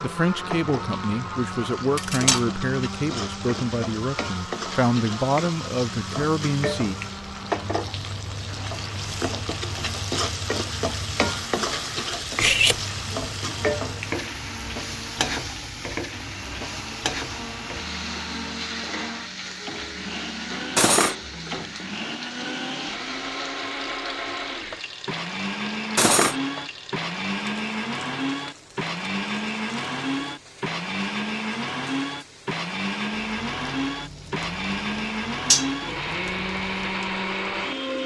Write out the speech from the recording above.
The French cable company, which was at work trying to repair the cables broken by the eruption, found the bottom of the Caribbean Sea.